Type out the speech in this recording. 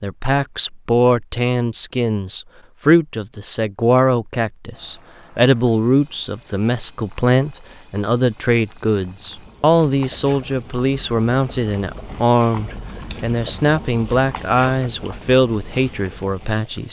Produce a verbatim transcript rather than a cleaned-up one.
Their packs bore tanned skins, fruit of the saguaro cactus, edible roots of the mescal plant, and other trade goods. All these soldier police were mounted and armed, and their snapping black eyes were filled with hatred for Apaches.